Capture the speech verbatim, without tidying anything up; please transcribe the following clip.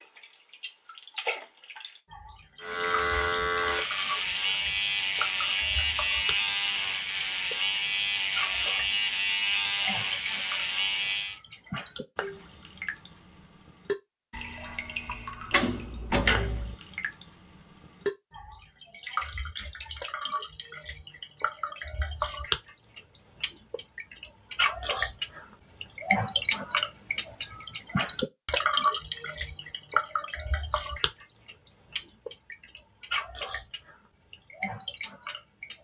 (no speech)